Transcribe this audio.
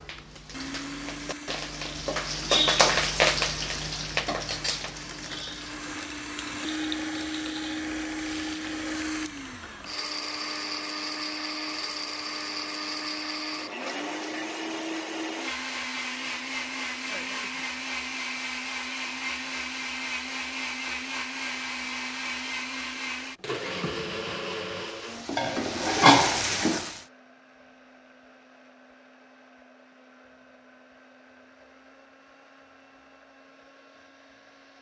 (no speech)